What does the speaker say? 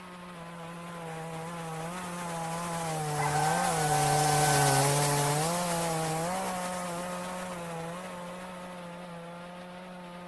(no speech)